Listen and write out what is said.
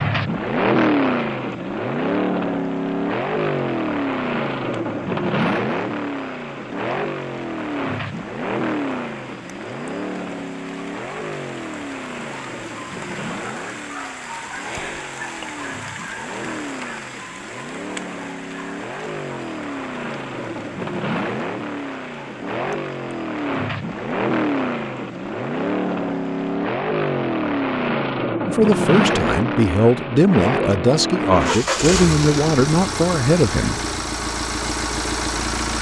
For the first time beheld Dimlock a dusky object floating in the water not far ahead of him.